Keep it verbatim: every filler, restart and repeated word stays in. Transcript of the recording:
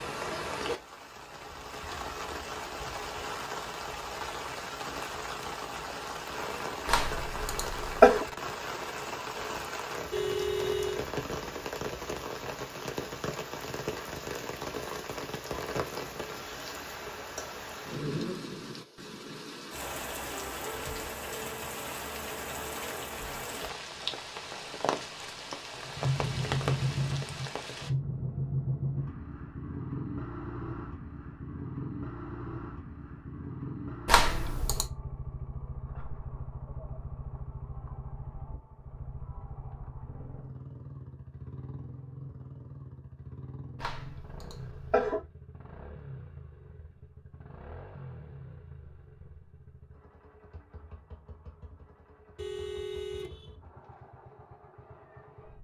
(no speech)